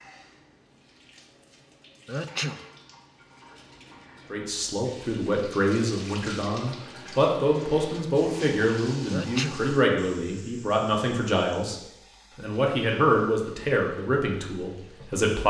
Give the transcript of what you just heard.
Great slope through the wet grays of winter dawn. But though the postman's boat figure loomed in view pretty regularly, he brought nothing for Giles. And what he had heard was the tear of the ripping tool as it plowed